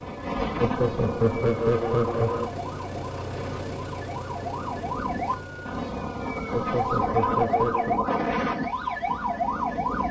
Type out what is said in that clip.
(no speech)